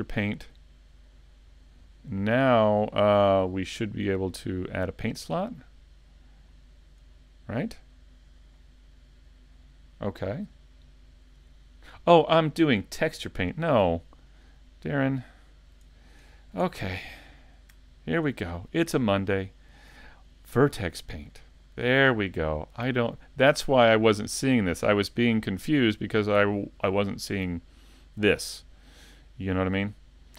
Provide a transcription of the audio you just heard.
paint. Now we should be able to add a paint slot, right? Okay. Oh, I'm doing texture paint. No, Darren. Okay, here we go. It's a Monday. Vertex paint. There we go. That's why I wasn't seeing this. I was being confused because I wasn't seeing this. You know what I mean?